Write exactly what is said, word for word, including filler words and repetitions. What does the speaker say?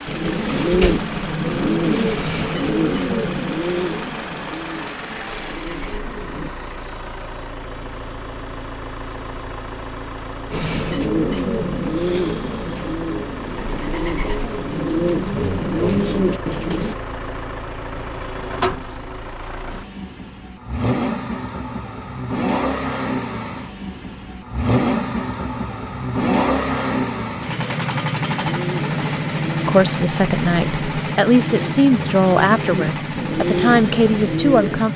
Course of the second night. At least it seemed droll afterward. At the time, Katie was too uncomfortable